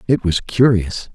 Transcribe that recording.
It was curious.